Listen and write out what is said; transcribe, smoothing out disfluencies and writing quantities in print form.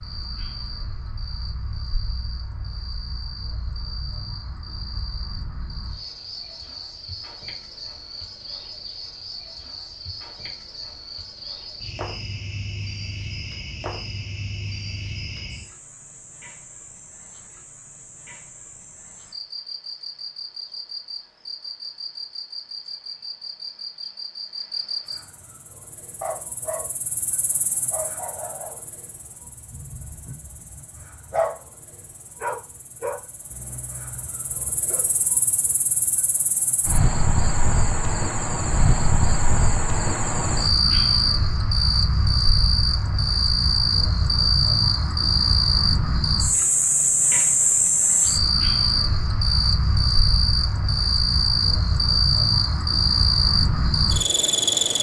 (no speech)